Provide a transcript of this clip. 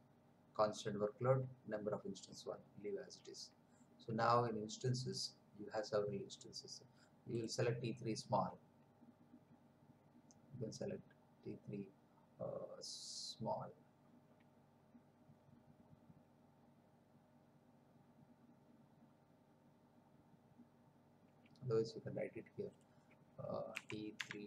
constant workload, number of instance 1, leave as it is. So now in instances, you have several instances. You will select T3 small. You can select T3 small. Otherwise you can write it here, T3